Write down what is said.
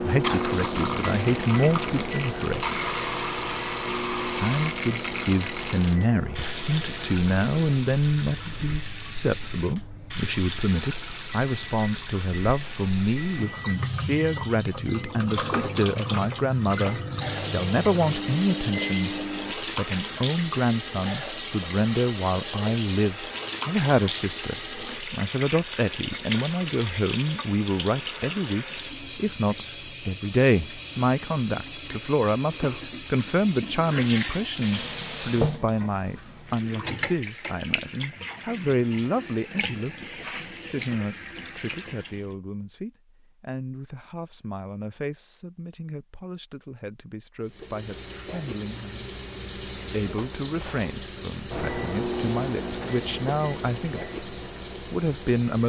I hate to be corrected, but I hate more to be incorrect. I could give canary a hint or two now and then that would be serviceable, if she would permit it. I respond to her love for me with sincere gratitude, and the sister of my grandmother shall never want any attention that an own grandson could render while I live. Never had a sister. I shall adopt Etty, and when I go home we will write every week, if not every day. My conduct to Flora must have confirmed the charming impression produced by my unlucky phiz, I imagine. How very lovely Etty looked, sitting on a trivet at the old woman's feet, and with a half-smile on her face, submitting her polished little head to be stroked by her trembling hand. Able to refrain from pressing it to my lips, which, now I think of it, would have been a